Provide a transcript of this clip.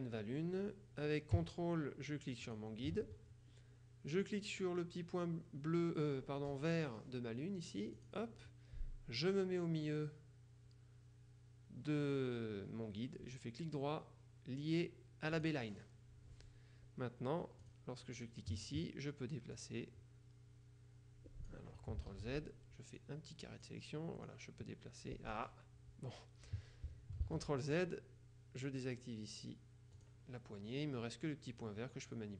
va l'une. Avec CTRL, je clique sur mon guide. Je clique sur le petit point vert de ma lune ici. Hop, je me mets au milieu de mon guide. Je fais clic droit, lié à la B-line. Maintenant, lorsque je clique ici, je peux déplacer. Alors CTRL Z, je fais un petit carré de sélection. Voilà, je peux déplacer. Ah, bon. CTRL Z, je désactive ici la poignée. Il me reste que le petit point vert que je peux manipuler.